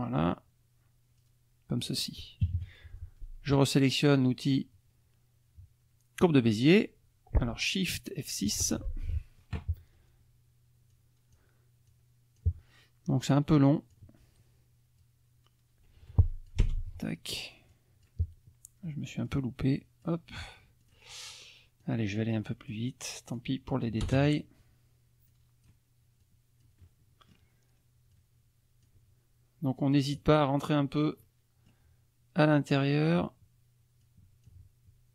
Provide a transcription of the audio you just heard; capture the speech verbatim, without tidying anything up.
Voilà, comme ceci. Je resélectionne l'outil courbe de Bézier. Alors Shift F six. Donc c'est un peu long. Tac. Je me suis un peu loupé. Hop. Allez, je vais aller un peu plus vite. Tant pis pour les détails. Donc on n'hésite pas à rentrer un peu à l'intérieur